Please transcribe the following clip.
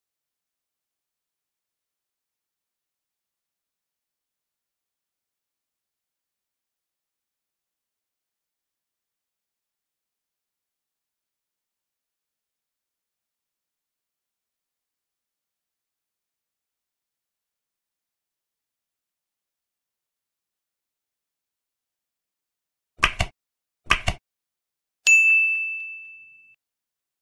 (no speech)